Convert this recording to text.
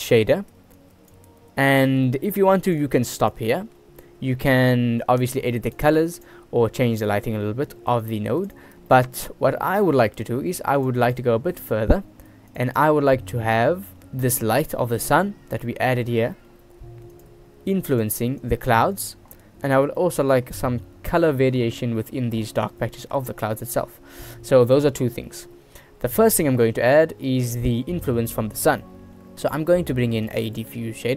shader, and if you want to, you can stop here. You can obviously edit the colors or change the lighting a little bit of the node, but what I would like to do is I would like to go a bit further, and I would like to have this light of the sun that we added here influencing the clouds, and I would also like some color variation within these dark patches of the clouds itself. So those are two things. The first thing I'm going to add is the influence from the sun. So I'm going to bring in a diffuse shader.